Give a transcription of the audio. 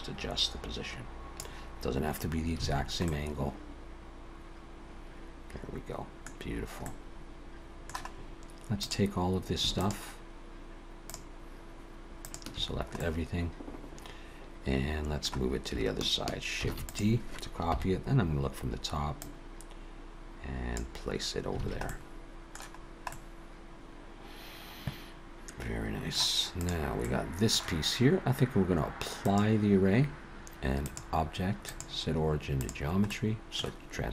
adjust the position. Doesn't have to be the exact same angle. There we go. Beautiful. Let's take all of this stuff, select everything, and let's move it to the other side. Shift D to copy it, and I'm going to look from the top and place it over there. Very nice. Now we got this piece here. I think we're going to apply the array and object, set origin to geometry, so